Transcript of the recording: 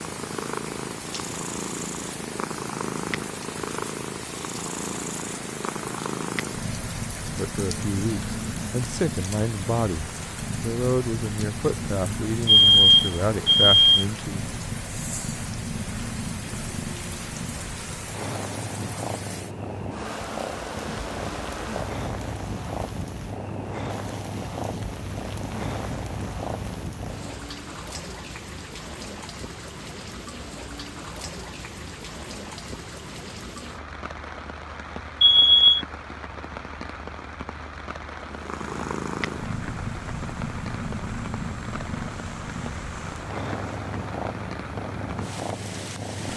But for a few weeks, and sick in mind and body, the road was a mere footpath leading in the most erratic fashion into